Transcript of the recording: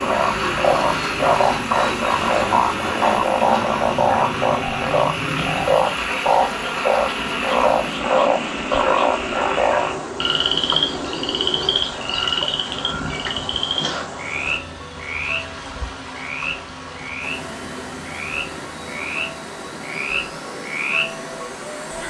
(no speech)